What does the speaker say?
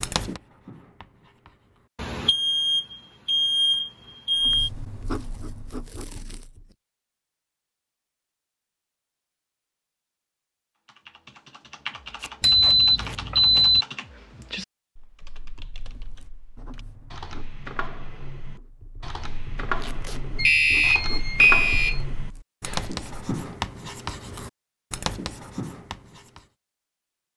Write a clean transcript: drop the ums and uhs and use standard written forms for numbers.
(no speech)